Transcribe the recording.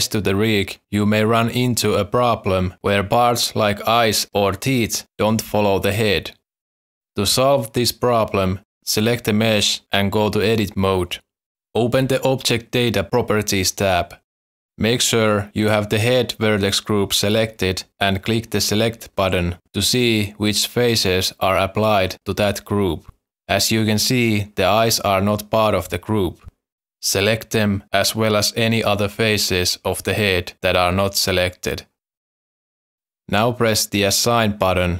to the rig, you may run into a problem where parts like eyes or teeth don't follow the head. To solve this problem, select the mesh and go to Edit mode. Open the Object Data Properties tab. Make sure you have the head vertex group selected and click the Select button to see which faces are applied to that group. As you can see, the eyes are not part of the group. Select them as well as any other faces of the head that are not selected. Now press the Assign button